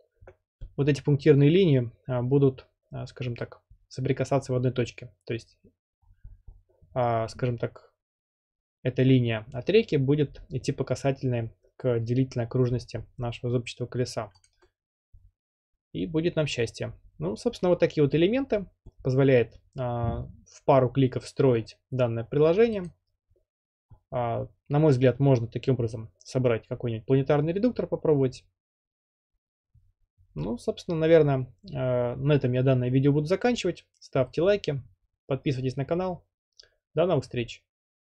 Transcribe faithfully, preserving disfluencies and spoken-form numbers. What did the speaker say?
вот эти пунктирные линии будут, скажем так, соприкасаться в одной точке. То есть, скажем так, эта линия от реки будет идти по касательной к делительной окружности нашего зубчатого колеса. И будет нам счастье. Ну, собственно, вот такие вот элементы позволяет а, в пару кликов строить данное приложение. А, на мой взгляд, можно таким образом собрать какой-нибудь планетарный редуктор, попробовать. Ну, собственно, наверное, а, на этом я данное видео буду заканчивать. Ставьте лайки, подписывайтесь на канал. До новых встреч!